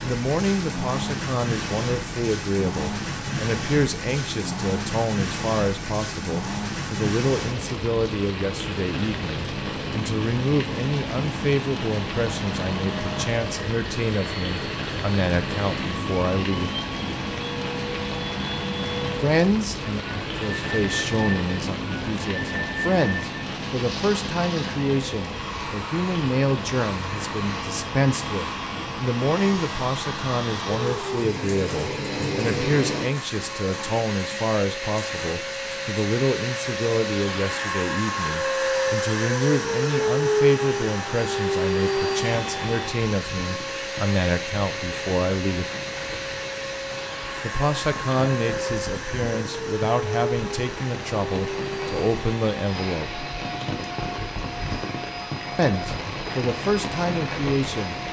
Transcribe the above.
In the morning the Pasha Khan is wonderfully agreeable, and appears anxious to atone as far as possible for the little incivility of yesterday evening, and to remove any unfavourable impressions I may perchance entertain of him on that account before I leave. Friends," and Akela's face shone in his enthusiasm, "friends, for the first time in creation, the human male germ has been dispensed with. In the morning the Pasha Khan is wonderfully agreeable, and appears anxious to atone as far as possible for the little incivility of yesterday evening, and to remove any unfavourable impressions I may perchance entertain of him on that account before I leave." The Pasha Khan makes his appearance without having taken the trouble to open the envelope. "Friends, for the first time in creation,